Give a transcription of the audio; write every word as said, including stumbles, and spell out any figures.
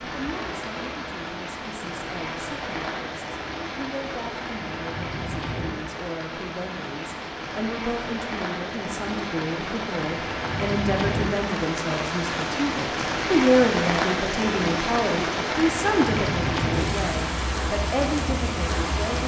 The monks are individual species of succulents who lived off combined hesitants or colonies, and were both intermingled in some degree with the world, and endeavored to render themselves useful to it. Familiarity with attaining equality in some difficulties in the way, but every difficulty was